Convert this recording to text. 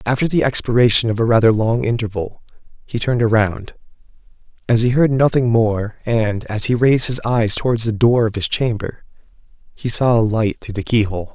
After the expiration of a rather long interval, he turned around. As he heard nothing more, and as he raised his eyes towards the door of his chamber, he saw a light through the keyhole.